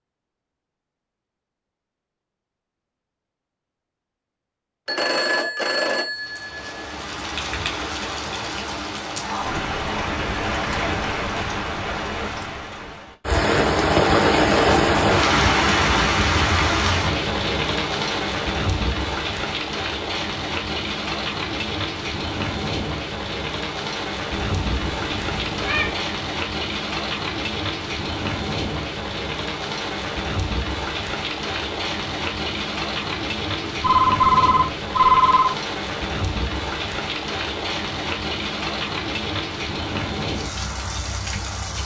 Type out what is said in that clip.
(no speech)